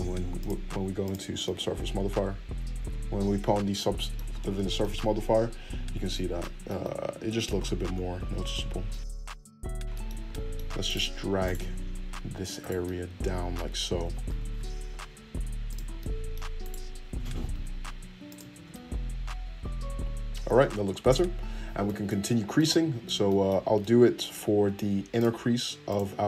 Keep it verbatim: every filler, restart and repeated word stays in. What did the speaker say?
when, when we go into subsurface modifier. When we pawn these subs within the surface modifier, you can see that uh, it just looks a bit more noticeable. Let's just drag this area down like so. All right, that looks better. And we can continue creasing. So uh, I'll do it for the inner crease of our